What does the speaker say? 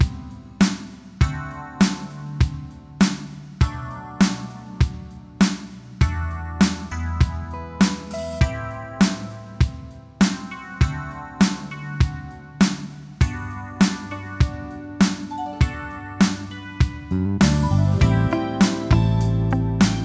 (no speech)